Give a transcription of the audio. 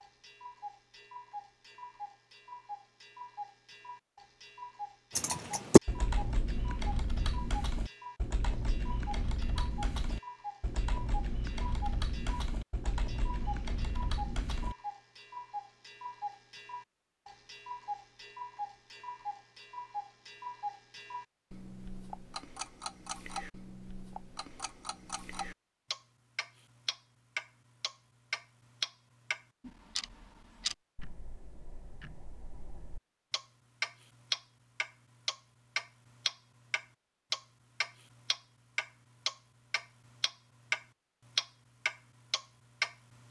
(no speech)